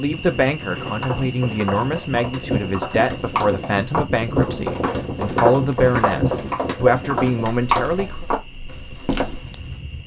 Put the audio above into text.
Leave the banker contemplating the enormous magnitude of his debt before the phantom of bankruptcy, and follow the Baroness, who after being momentarily